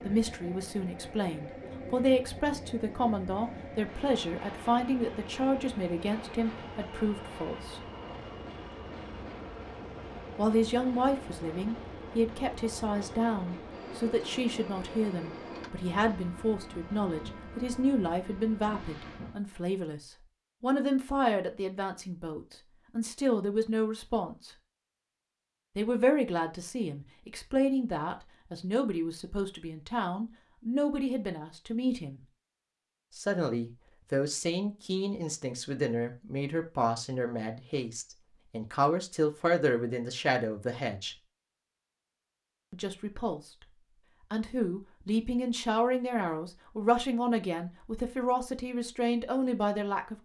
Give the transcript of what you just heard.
The mystery was soon explained, for they expressed to the commandant their pleasure at finding that the charges made against him had proved false. While his young wife was living, he had kept his sighs down, so that she should not hear them, but he had been forced to acknowledge that his new life had been vapid and flavourless. One of them fired at the advancing boats, and still there was no response. They were very glad to see him, explaining that, as nobody was supposed to be in town, nobody had been asked to meet him. Suddenly, those same keen instincts within her made her pause in her mad haste, and cower still farther within the shadow of the hedge. Just repulsed, and who, leaping and showering their arrows, were rushing on again with a ferocity restrained only by their lack of